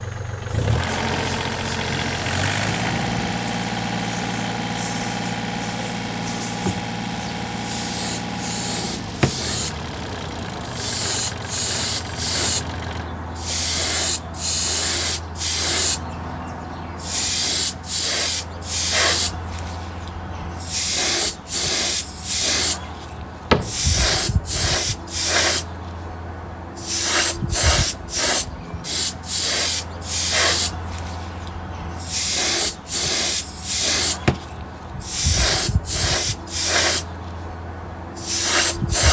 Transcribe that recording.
(no speech)